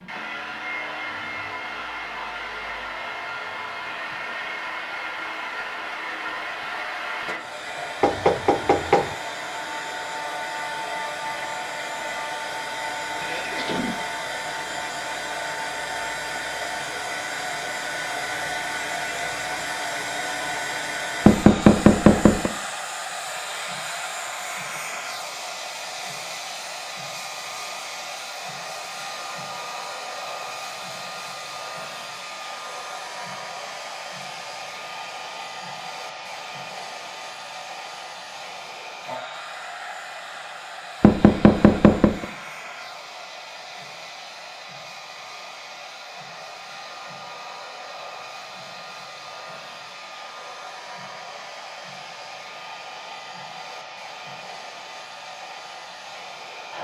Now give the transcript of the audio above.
(no speech)